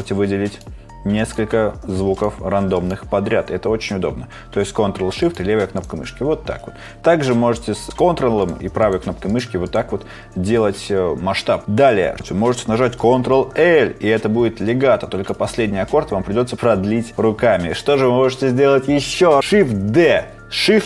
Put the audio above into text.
выделить несколько звуков рандомных подряд. Это очень удобно. То есть Ctrl-Shift и левая кнопка мышки. Вот так вот. Также можете с Ctrl и правой кнопкой мышки вот так вот делать масштаб. Далее можете нажать Ctrl-L, и это будет легато. Только последний аккорд вам придется продлить руками. Что же вы можете сделать еще? Shift-D. Shift